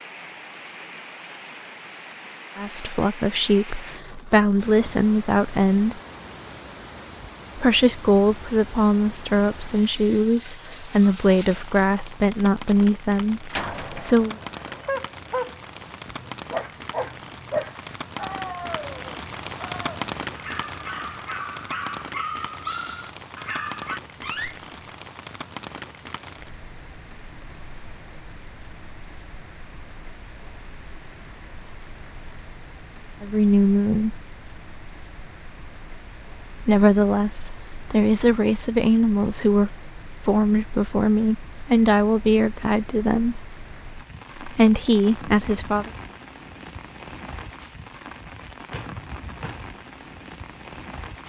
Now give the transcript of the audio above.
Vast flock of sheep, boundless and without end. Precious gold was upon the stirrups and shoes, and the blade of grass bent not beneath them. So every new moon. Nevertheless, there is a race of animals who were formed before me, and I will be your guide to them. And he, at his father,